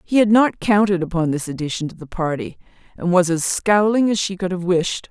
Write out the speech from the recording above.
He had not counted upon this addition to the party, and was as scowling as she could have wished.